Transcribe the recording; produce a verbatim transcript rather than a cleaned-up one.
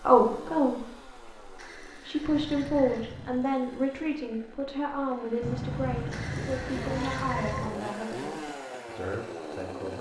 Oh, go. She pushed him forward, and then, retreating, put her arm within Mister Gray's, with people in her eye upon her. Sir,